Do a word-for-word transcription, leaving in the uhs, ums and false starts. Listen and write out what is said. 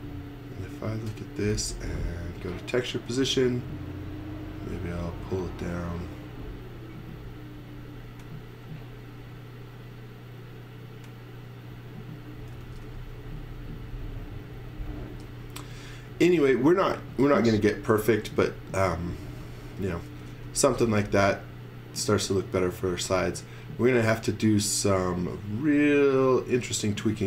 And if I look at this and go to texture position, maybe I'll pull it down. Anyway, we're not we're not going to get perfect, but um, you know, something like that starts to look better for our sides. We're going to have to do some real interesting tweaking